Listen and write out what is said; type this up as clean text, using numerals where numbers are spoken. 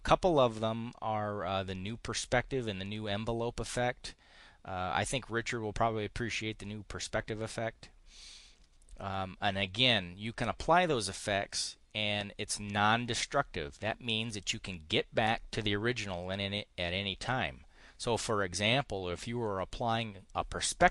A couple of them are the new perspective and the new envelope effect. I think Richard will probably appreciate the new perspective effect. And again, you can apply those effects and it's non-destructive. That means that you can get back to the original at any time. So for example, if you were applying a perspective